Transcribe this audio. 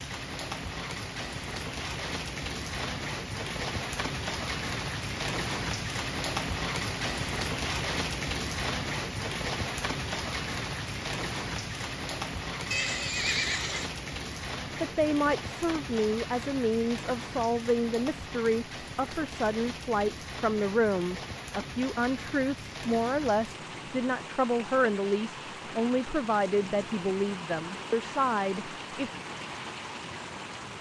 That they might serve me as a means of solving the mystery of her sudden flight from the room. A few untruths, more or less, did not trouble her in the least, only provided that he believed them. Her side, if